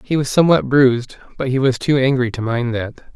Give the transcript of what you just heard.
He was somewhat bruised, but he was too angry to mind that.